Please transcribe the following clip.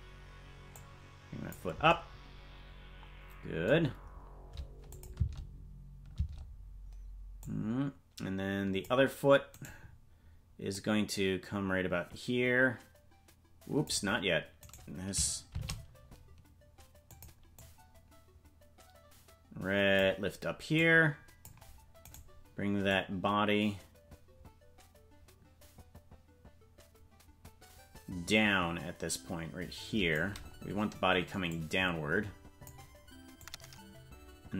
Bring that foot up. Good. And then the other foot is going to come right about here. Whoops, not yet. This. Right, lift up here. Bring that body down at this point right here. We want the body coming downward. And